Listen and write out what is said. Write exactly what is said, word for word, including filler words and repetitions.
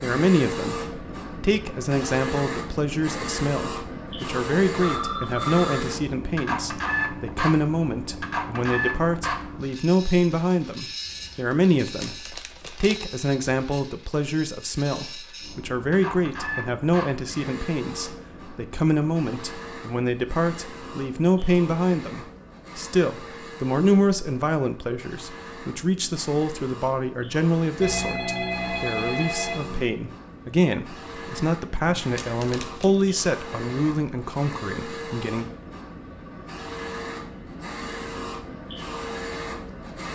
There are many of them. Take, as an example, the pleasures of smell, which are very great and have no antecedent pains. They come in a moment, and when they depart, leave no pain behind them. There are many of them. Take, as an example, the pleasures of smell, which are very great and have no antecedent pains. They come in a moment, and when they depart, leave no pain behind them. Still, the more numerous and violent pleasures, which reach the soul through the body, are generally of this sort. They are reliefs of pain. Again, is not the passionate element wholly set on ruling and conquering and getting